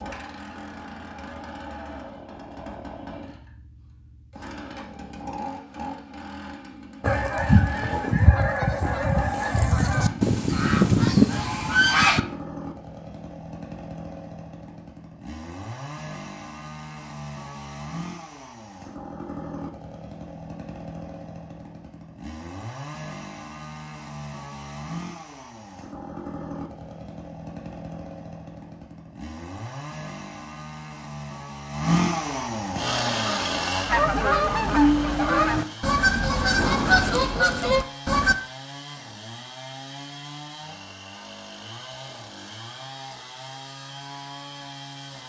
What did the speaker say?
(no speech)